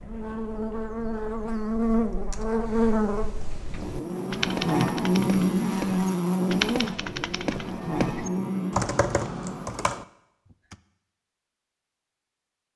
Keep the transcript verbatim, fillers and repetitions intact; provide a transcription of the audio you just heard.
(no speech)